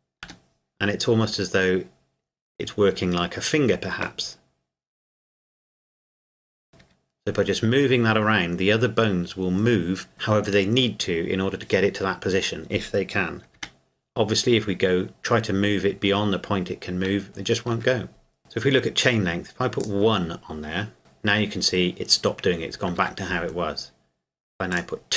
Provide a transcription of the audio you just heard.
and it's almost as though it's working like a finger perhaps. So by just moving that around, the other bones will move however they need to in order to get it to that position, if they can. Obviously, if we try to move it beyond the point it can move, it just won't go. So if we look at chain length, if I put 1 on there, now you can see it's stopped doing it. It's gone back to how it was. If I now put